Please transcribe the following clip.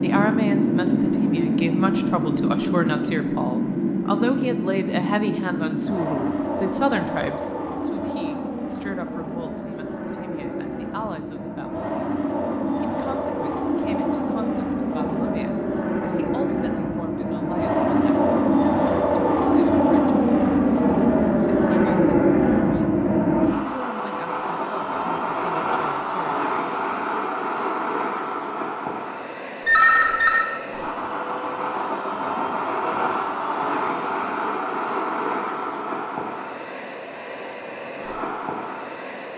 The Aramaeans in Mesopotamia gave much trouble to Ashur-natsir-pal. Although he had laid a heavy hand on Su'hu, the southern tribes, the Suhi, stirred up revolts in Mesopotamia as the allies of the Babylonians. In consequence, he came into conflict with Babylonia, but he ultimately formed an alliance with them. A fully unwritten codes would say treason. Abdallah went out himself to meet the Philistine tyranny.